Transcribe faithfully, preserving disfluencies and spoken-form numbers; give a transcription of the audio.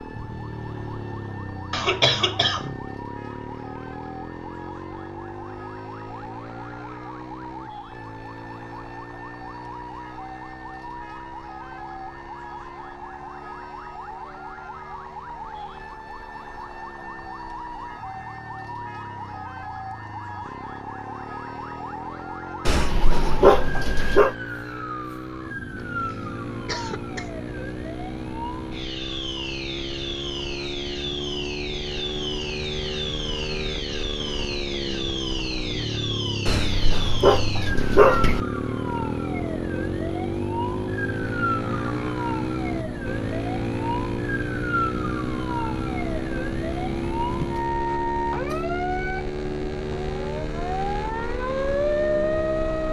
(no speech)